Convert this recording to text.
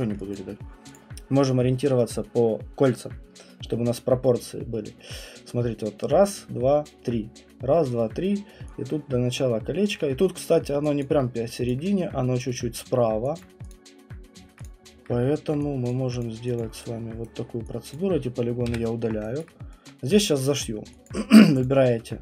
не выглядит. Можем ориентироваться по кольцам, чтобы у нас пропорции были. Смотрите, вот 1, 2, 3. 1, 2, 3. И тут до начала колечка. И тут, кстати, оно не прям посередине, оно чуть-чуть справа. Поэтому мы можем сделать с вами вот такую процедуру. Эти полигоны я удаляю. Здесь сейчас зашьем. Выбираете